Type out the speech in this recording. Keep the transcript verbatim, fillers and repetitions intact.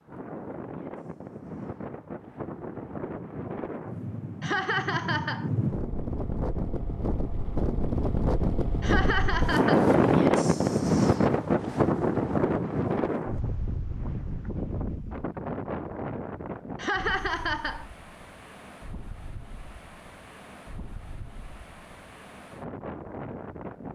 (no speech)